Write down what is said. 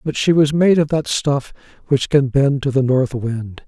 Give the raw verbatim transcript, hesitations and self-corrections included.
but she was made of that stuff which can bend to the north wind.